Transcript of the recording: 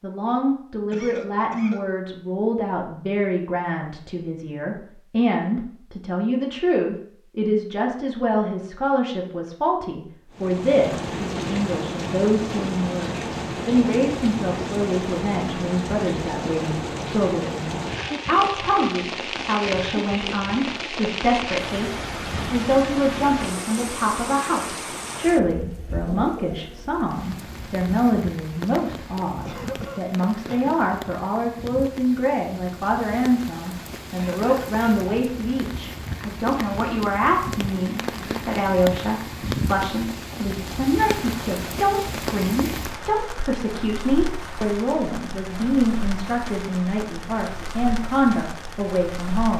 The long, deliberate Latin words rolled out very grand to his ear, and, to tell you the truth, it is just as well his scholarship was faulty, for this is the English of those same words. Then he raised himself slowly to a bench where his brothers sat waiting, soberly. "I'll tell you," Alyosha went on, with desperate haste, as though he were jumping from the top of a house. Surely, for a monkish song, their melody is most odd. Yet monks they are, for all are clothed in gray, like Father Anselm, and the rope round the waist of each. "I don't know what you are asking me," said Alyosha, blushing. "Please, for mercy's sake, don't scream. Don't persecute me." For Roland was being instructed in knightly arts and conduct away from home.